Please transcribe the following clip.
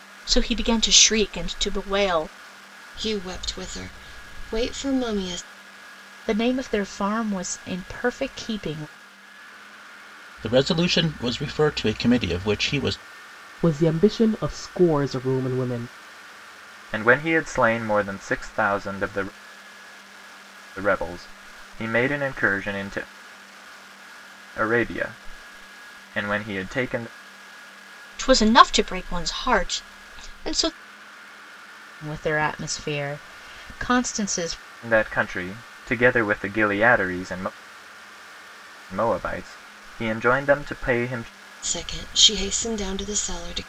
So he began to shriek and to bewail. Hugh wept with her. Wait for Mummius. The name of their farm was in perfect keeping. The resolution was referred to a committee of which he was the ambition of scores of Roman women. And when he had slain more than 6,000 of the rebels, he made an incursion into Arabia. And when he had taken 'twas enough to break one's heart, and so with their atmosphere, Constance's that country, together with the Gileadaries and Moabites, he enjoined them to pay him. Second, she hastened down to the cellar to